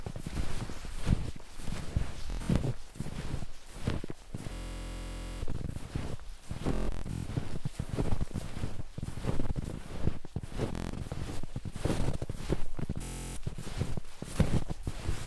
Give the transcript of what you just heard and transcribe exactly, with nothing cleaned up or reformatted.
(no speech)